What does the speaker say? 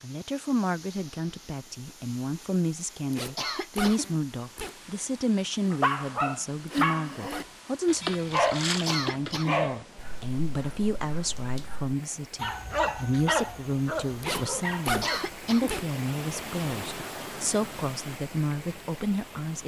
A letter from Margaret had gone to Patty, and one from Mrs. Kendall to Miss Murdoch. The city missionary had been so good to Margaret. Houghtonsville was on the main line to New York, and but a few hours' ride from the city. The music room, too, was silent, and the piano was closed, so closely that Margaret opened her eyes